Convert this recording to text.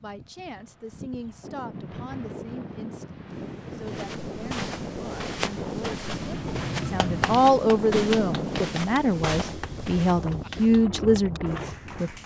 By chance, the singing stopped upon the same instant, so that the sounded all over the room. What the matter was, beheld a huge lizard beast with